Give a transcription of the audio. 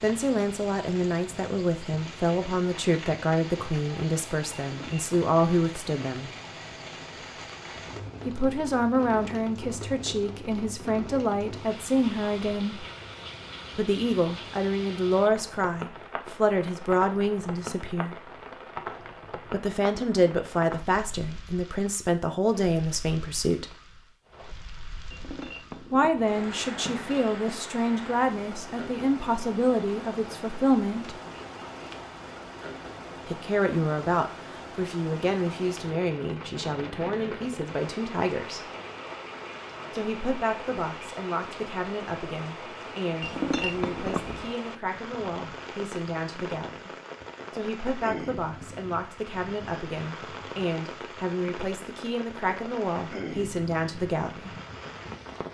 Then Sir Launcelot and the knights that were with him fell upon the troop that guarded the queen, and dispersed them, and slew all who withstood them. He put his arm around her and kissed her cheek in his frank delight at seeing her again. But the eagle, uttering a dolorous cry, fluttered his broad wings and disappeared. But the phantom did but fly the faster, and the prince spent the whole day in this vain pursuit. Why then should she feel this strange gladness at the impossibility of its fulfillment? Take care what you are about, for if you again refuse to marry me, she shall be torn in pieces by 2 tigers. So he put back the box and locked the cabinet up again, and, having replaced the key in the crack of the wall, hastened down to the gallery. So he put back the box and locked the cabinet up again, and, having replaced the key in the crack of the wall, hastened down to the gallery.